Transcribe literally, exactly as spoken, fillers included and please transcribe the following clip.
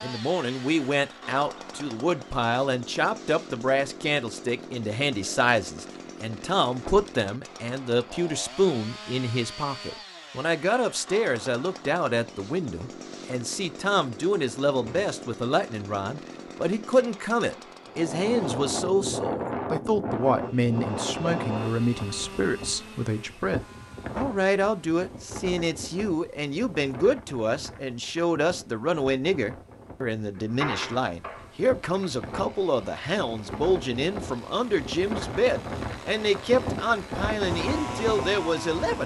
In the morning, we went out to the wood pile and chopped up the brass candlestick into handy sizes, and Tom put them and the pewter spoon in his pocket. When I got upstairs, I looked out at the window and see Tom doing his level best with the lightning rod, but he couldn't come it. His hands were so sore. They thought the white men in smoking were emitting spirits with each breath. All right, I'll do it, seeing it's you, and you've been good to us and showed us the runaway nigger. In the diminished light, here comes a couple of the hounds bulging in from under Jim's bed, and they kept on piling in till there was eleven.